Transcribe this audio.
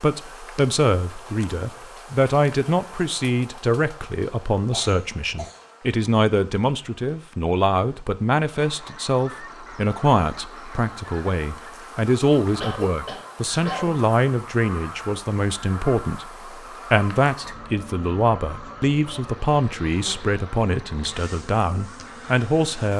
But observe, reader, that I did not proceed directly upon the search mission. It is neither demonstrative nor loud, but manifests itself in a quiet, practical way, and is always at work. The central line of drainage was the most important, and that is the luaba. Leaves of the palm tree spread upon it instead of down, and horsehair